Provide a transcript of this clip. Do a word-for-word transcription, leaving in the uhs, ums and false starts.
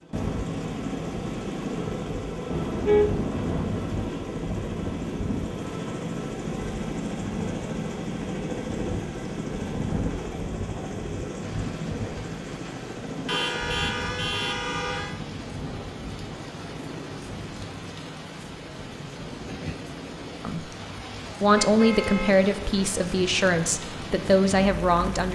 Want only the comparative peace of the assurance that those I have wronged under